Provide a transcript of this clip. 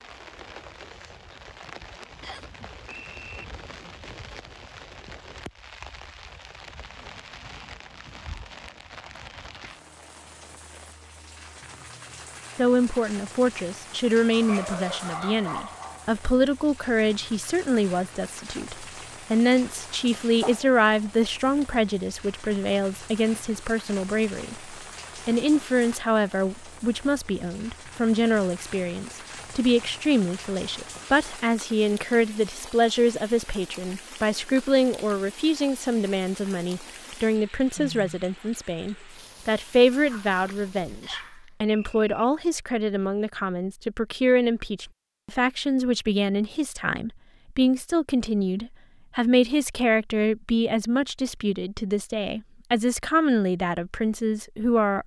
So important a fortress should remain in the possession of the enemy. Of political courage he certainly was destitute, and thence chiefly is derived the strong prejudice which prevails against his personal bravery. An inference, however, which must be owned, from general experience, to be extremely fallacious. But as he incurred the displeasures of his patron by scrupling or refusing some demands of money during the prince's residence in Spain, that favourite vowed revenge, and employed all his credit among the commons to procure an impeachment. The factions which began in his time, being still continued, have made his character be as much disputed to this day as is commonly that of princes who are